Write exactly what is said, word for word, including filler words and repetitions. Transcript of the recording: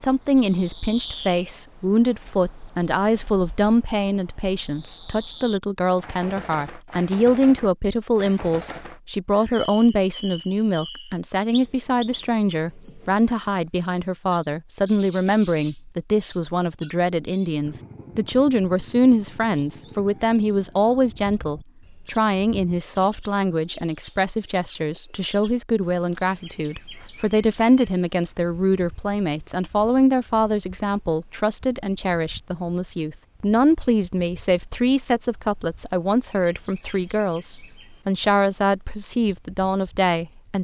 Something in his pinched face, wounded foot, and eyes full of dumb pain and patience touched the little girl's tender heart, and yielding to a pitiful impulse, she brought her own basin of new milk, and setting it beside the stranger, ran to hide behind her father, suddenly remembering that this was one of the dreaded Indians. The children were soon his friends, for with them he was always gentle, trying in his soft language and expressive gestures to show his goodwill and gratitude, for they defended him against their ruder playmates, and following their father's example, trusted and cherished the homeless youth. None pleased me save three sets of couplets I once heard from three girls. And Shahrazad perceived the dawn of day, and